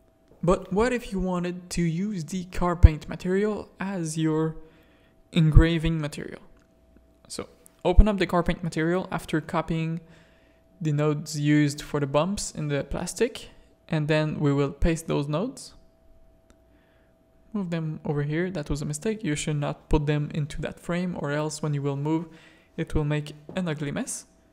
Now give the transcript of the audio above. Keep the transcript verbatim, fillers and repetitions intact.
But what if you wanted to use the car paint material as your engraving material? So open up the car paint material after copying the nodes used for the bumps in the plastic, and then we will paste those nodes. Move them over here. That was a mistake. You should not put them into that frame, or else when you will move, it will make an ugly mess.